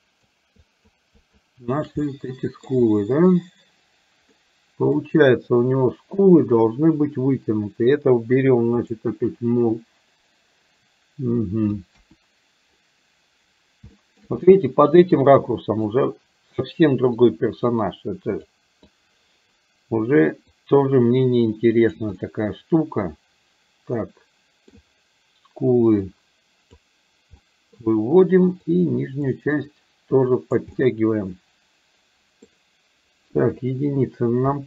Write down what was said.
наши эти скулы, да? Получается, у него скулы должны быть вытянуты. Это берем, значит, опять мол. Угу. Вот видите, под этим ракурсом уже совсем другой персонаж. Это уже тоже мне неинтересна такая штука. Так, скулы выводим и нижнюю часть тоже подтягиваем. Так, единицы нам